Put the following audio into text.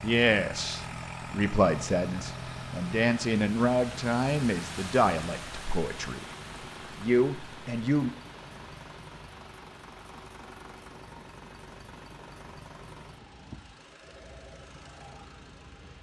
"Yes," replied Sadness, "and dancing in ragtime is the dialect of poetry. You.